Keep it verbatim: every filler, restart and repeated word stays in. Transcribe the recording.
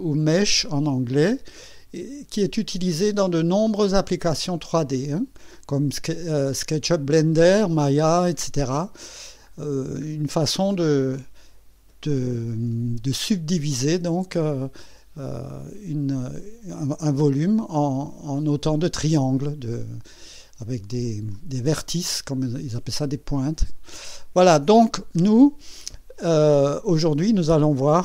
ou mesh en anglais, qui est utilisé dans de nombreuses applications trois D, hein, comme euh, SketchUp, Blender, Maya, et cetera. Euh, une façon de, de, de subdiviser donc euh, euh, une, un, un volume en, en autant de triangles, de, avec des, des vertices, comme ils appellent ça, des pointes. Voilà, donc nous, euh, aujourd'hui, nous allons voir